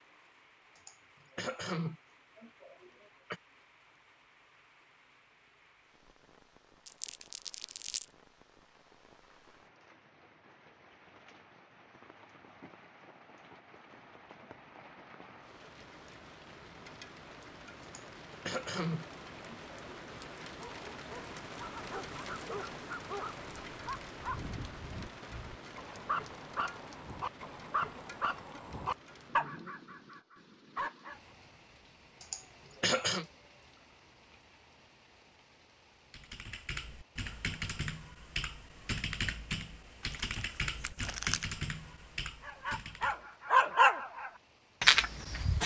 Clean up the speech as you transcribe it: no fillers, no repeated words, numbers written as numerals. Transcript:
(no speech)